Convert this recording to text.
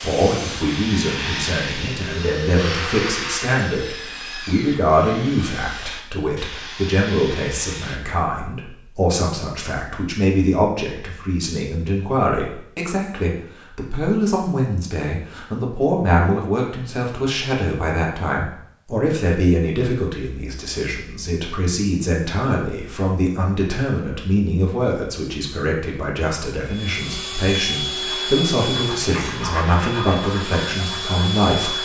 For if we reason concerning it, and endeavour to fix its standard, we regard a new fact, to wit, the general tastes of mankind, or some such fact which may be the object of reasoning and enquiry." "Exactly. The poll is on Wednesday, and the poor man will have worked himself to a shadow by that time." "Or if there be any difficulty in these decisions, it proceeds entirely from the undeterminate meaning of words, which is corrected by juster definitions. Patience. Philosophical decisions are nothing but the reflections of common life.